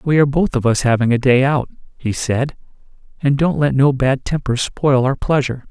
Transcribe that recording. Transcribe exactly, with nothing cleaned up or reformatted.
"We are both of us having a day out," he said, "and don't let no bad temper spoil our pleasure."